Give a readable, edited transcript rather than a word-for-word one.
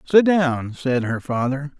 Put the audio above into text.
"Sit down," said her father.